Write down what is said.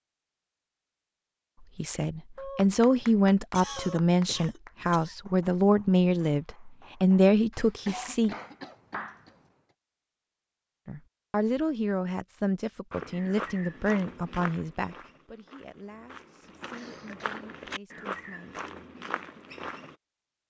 he said. And so he went up to the mansion house where the Lord Mayor lived, and there he took his seat. Our little hero had some difficulty in lifting the burden upon his back, but he at last succeeded in getting it placed to his mind.